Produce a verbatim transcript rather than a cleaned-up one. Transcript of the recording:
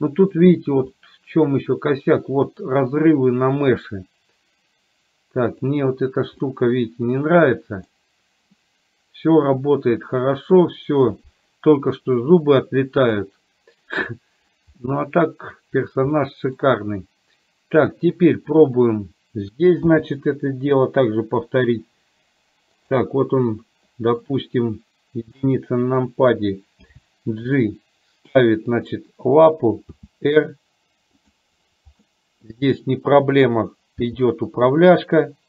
Но тут видите, вот в чем еще косяк. Вот разрывы на меше. Так, мне вот эта штука, видите, не нравится. Все работает хорошо, все. Только что зубы отлетают. Ну а так персонаж шикарный. Так, теперь пробуем здесь, значит, это дело также повторить. Так, вот он, допустим, единица на нампаде G ставит, значит, лапу R. Здесь не проблема, идет управляшка